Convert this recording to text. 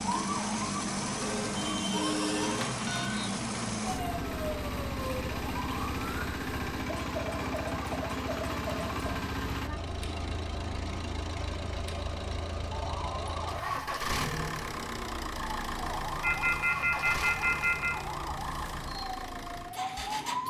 (no speech)